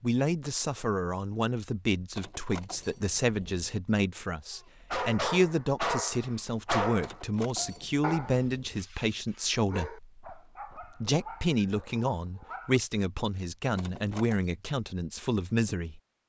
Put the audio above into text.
We laid the sufferer on one of the beds of twigs that the savages had made for us, and here the doctor set himself to work to more securely bandage his patient's shoulder. Jack Penny looking on, resting upon his gun and wearing a countenance full of misery.